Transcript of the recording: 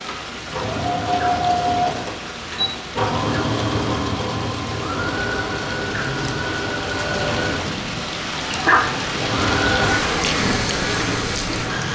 (no speech)